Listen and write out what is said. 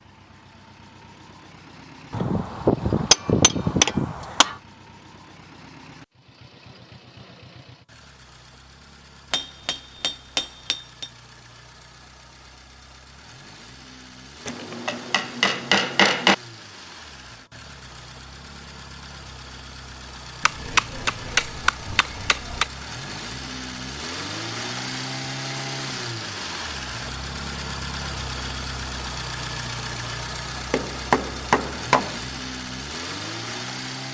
(no speech)